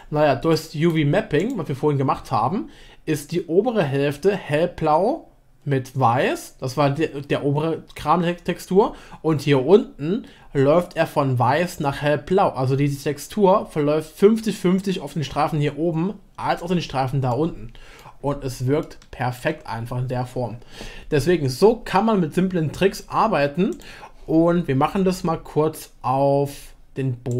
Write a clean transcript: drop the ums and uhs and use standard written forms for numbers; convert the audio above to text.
Naja, durch das UV-Mapping, was wir vorhin gemacht haben, ist die obere Hälfte hellblau mit weiß. Das war der obere Kram-Textur. Und hier unten läuft er von weiß nach hellblau. Also diese Textur verläuft 50-50 auf den Streifen hier oben als auf den Streifen da unten. Und es wirkt perfekt einfach in der Form. Deswegen, so kann man mit simplen Tricks arbeiten. Und wir machen das mal kurz auf den Boden.